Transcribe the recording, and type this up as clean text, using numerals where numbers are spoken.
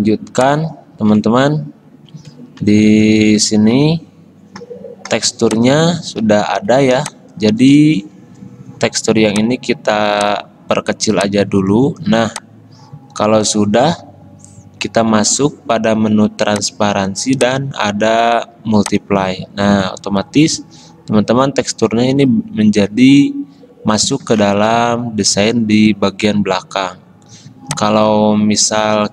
Lanjutkan teman-teman, di sini teksturnya sudah ada ya, jadi tekstur yang ini kita perkecil aja dulu. Nah, kalau sudah, kita masuk pada menu transparansi dan ada multiply. Nah, otomatis teman-teman teksturnya ini menjadi masuk ke dalam desain di bagian belakang. Kalau misal